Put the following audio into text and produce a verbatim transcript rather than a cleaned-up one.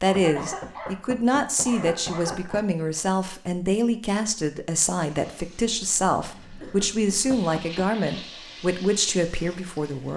That is, he could not see that she was becoming herself and daily casted aside that fictitious self, which we assume like a garment with which to appear before the world.